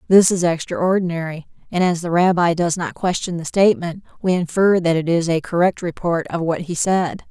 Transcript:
This is extraordinary, and as the rabbi does not question the statement, we infer that it is a correct report of what he said.